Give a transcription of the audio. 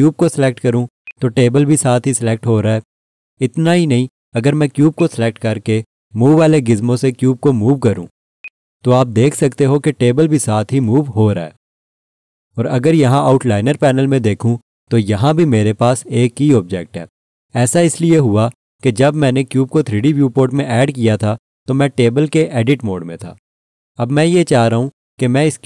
Cube को select करूं तो टेबल भी साथ ही सिलेक्ट हो रहा है। इतना ही नहीं, अगर मैं क्यूब को सिलेक्ट करके मूव वाले गिज़्मो से क्यूब को मूव करूं तो आप देख सकते हो कि टेबल भी साथ ही मूव हो रहा है। और अगर यहाँ आउटलाइनर पैनल में देखूं तो यहाँ भी मेरे पास एक ही ऑब्जेक्ट है। ऐसा इसलिए हुआ कि जब मैंने क्यूब को 3D व्यू पोर्ट में ऐड किया था तो मैं टेबल के एडिट मोड में था। अब मैं ये चाह रहा हूँ कि मैं इस